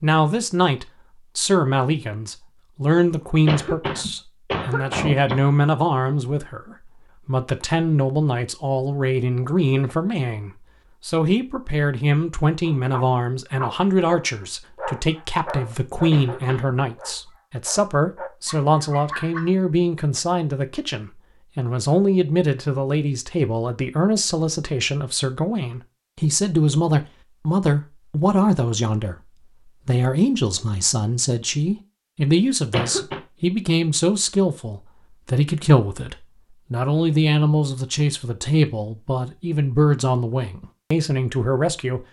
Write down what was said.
Now this night Sir Maleagans learned the queen's purpose, and that she had no men of arms with her, but the 10 noble knights all arrayed in green for Maying. So he prepared him 20 men of arms and 100 archers to take captive the queen and her knights. At supper, Sir Launcelot came near being consigned to the kitchen, and was only admitted to the ladies' table at the earnest solicitation of Sir Gawain. He said to his mother, "Mother, what are those yonder?" "They are angels, my son," said she. In the use of this, he became so skillful that he could kill with it, not only the animals of the chase for the table, but even birds on the wing. Hastening to her rescue,